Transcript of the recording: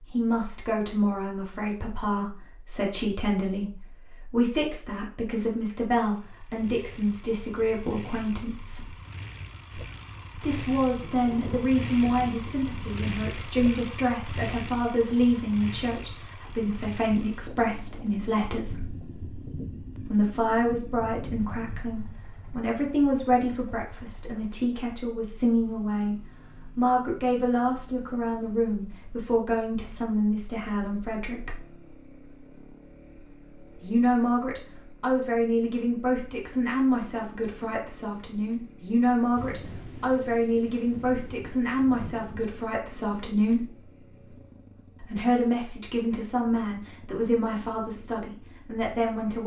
"He must go to morrow, I'm afraid, papa," said she tenderly. "We fixed that because of Mr. Bell and Dixon's disagreeable acquaintance." This was, then, the reason why his sympathy in her extreme distress at her father's leaving the church had been so faintly expressed in his letters. When the fire was bright and crackling, when everything was ready for breakfast and the tea kettle was singing away, Margaret gave a last look around the room before going to summon Mr. Hale and Frederick. "You know, Margaret, I was very nearly giving both Dixon and myself a good fright this afternoon. And heard a message given to some man that was in my father's study, and that then went away